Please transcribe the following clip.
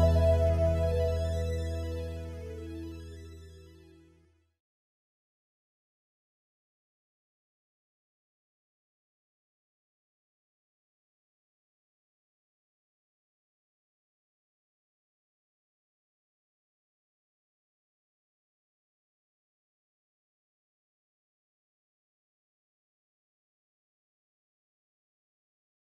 (no speech)